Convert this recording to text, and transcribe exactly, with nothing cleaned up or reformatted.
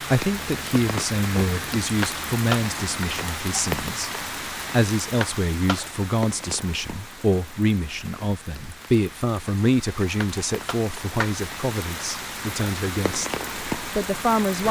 I think that here the same word is used for man's dismission of his sins, as is elsewhere used for God's dismission or remission of them. Be it far from me to presume to set forth the ways of providence, returned her guest. But the farmer's